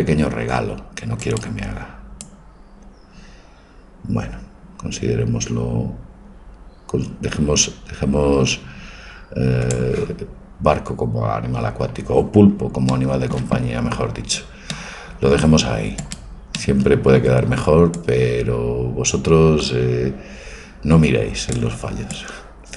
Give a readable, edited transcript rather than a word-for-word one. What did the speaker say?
pequeño regalo que no quiero que me haga. Bueno, considerémoslo, dejemos barco como animal acuático, o pulpo como animal de compañía, mejor dicho. Lo dejemos ahí. Siempre puede quedar mejor, pero vosotros no miréis en los fallos.